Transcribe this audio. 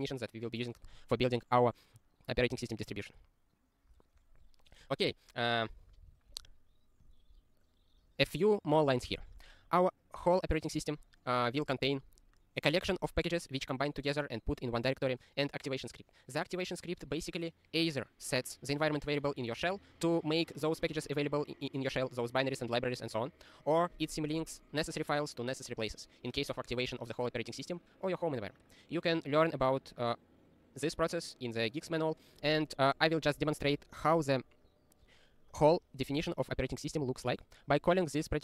that we will be using for building our operating system distribution. Okay, a few more lines here. Our whole operating system will contain a collection of packages which combine together and put in one directory, and activation script. The activation script basically either sets the environment variable in your shell to make those packages available in your shell, those binaries and libraries and so on, or it symlinks necessary files to necessary places in case of activation of the whole operating system or your home environment. You can learn about this process in the Geeks manual, and I will just demonstrate how the whole definition of operating system looks like by calling this